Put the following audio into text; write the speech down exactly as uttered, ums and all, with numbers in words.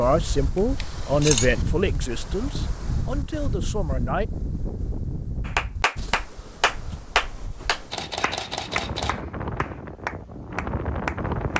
Our simple, uneventful existence until the summer night.